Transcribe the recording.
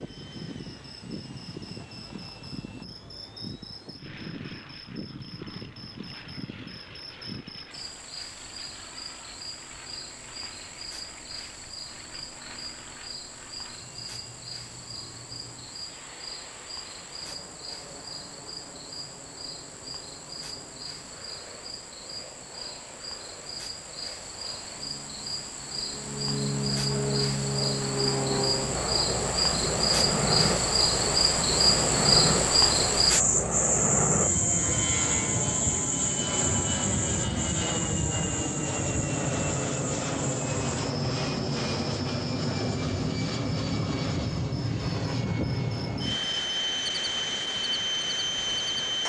(no speech)